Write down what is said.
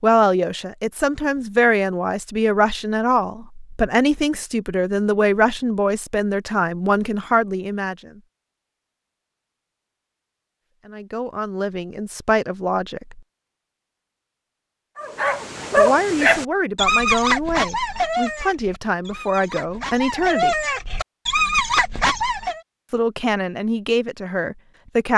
Well, Alyosha, it's sometimes very unwise to be a Russian at all, but anything stupider than the way Russian boys spend their time one can hardly imagine. And I go on living in spite of logic. But why are you so worried about my going away? We've plenty of time before I go, an eternity. Little cannon, and he gave it to her. The